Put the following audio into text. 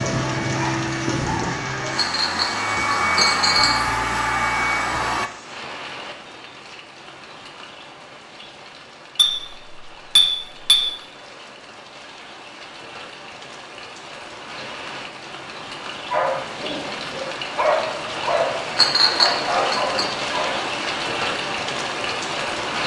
(no speech)